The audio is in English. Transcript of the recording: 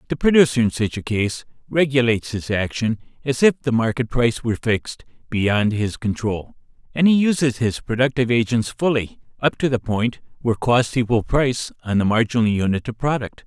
The producer in such a case regulates his action as if the market price were fixed beyond his control, and he uses his productive agents fully up to the point where cost equal price on the marginal unit of product.